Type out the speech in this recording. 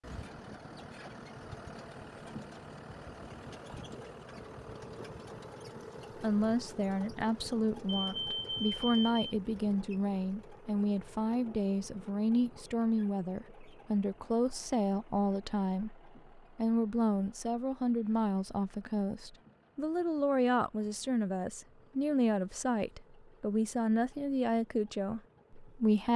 Unless they are an absolute lark. Before night it began to rain, and we had 5 days of rainy, stormy weather, under close sail all the time, and were blown several hundred miles off the coast. The little Loriotte was astern of us, nearly out of sight, but we saw nothing of the Ayacucho. We had